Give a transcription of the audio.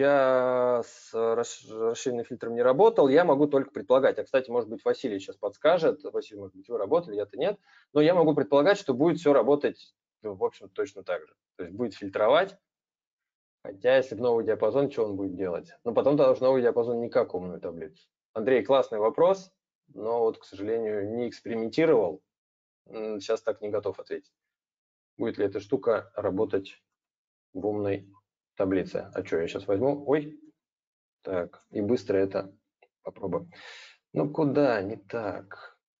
Я с расширенным фильтром не работал, я могу только предполагать. А, кстати, может быть, Василий сейчас подскажет. Василий, может быть, вы работали, я-то нет. Но я могу предполагать, что будет все работать, в общем, точно так же. То есть будет фильтровать. Хотя, если в новый диапазон, что он будет делать? Ну, потом тогда в новый диапазон никак умную таблицу. Андрей, классный вопрос, но вот, к сожалению, не экспериментировал. Сейчас так не готов ответить. Будет ли эта штука работать в умной таблице? А что, я сейчас возьму? Ой. Так, и быстро это попробую. Ну, куда? Не так.